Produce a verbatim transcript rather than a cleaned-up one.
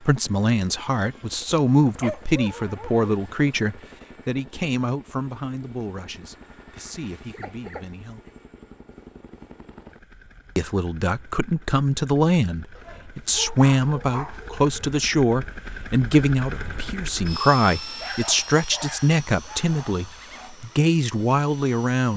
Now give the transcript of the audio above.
Prince Milan's heart was so moved with pity for the poor little creature that he came out from behind the bulrushes to see if he could be of any help. The little duck couldn't come to the land. It swam about close to the shore, and giving out a piercing cry, it stretched its neck up timidly, gazed wildly around,